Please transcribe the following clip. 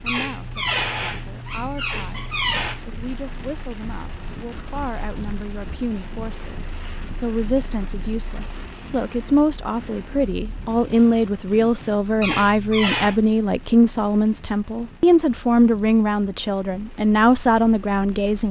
"And now," said Alexander, "our tribes, if we just whistle them up, will far outnumber your puny forces. So resistance is useless. Look, it's most awfully pretty, all inlaid with real silver and ivory and ebony like King Solomon's temple." The Indians had formed a ring round the children, and now sat on the ground gazing